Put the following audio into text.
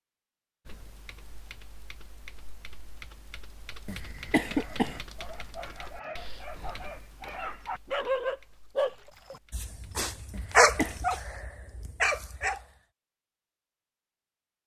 (no speech)